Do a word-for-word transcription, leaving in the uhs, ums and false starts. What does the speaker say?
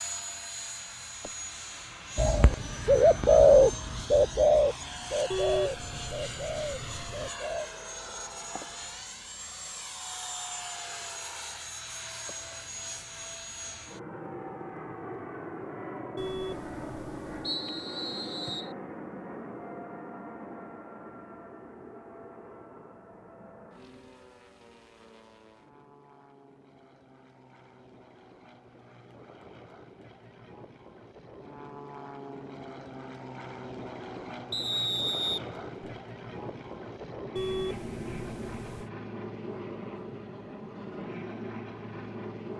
(no speech)